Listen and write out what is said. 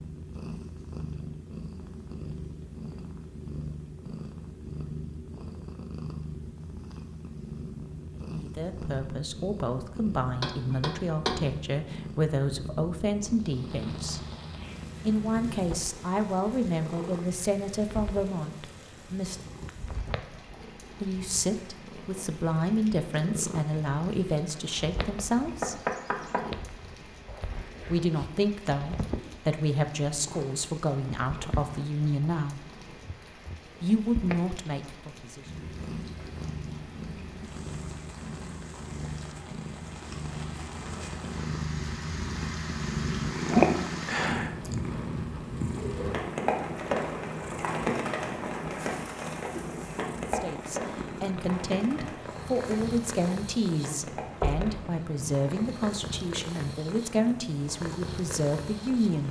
Either purpose or both combined in military architecture were those of offense and defense. In one case, I well remember when the senator from Vermont, Mr. Will you sit with sublime indifference and allow events to shape themselves? We do not think, though, that we have just cause for going out of the Union now. You would not make a proposition. And contend for all its guarantees, and by preserving the Constitution and all its guarantees, we would preserve the Union.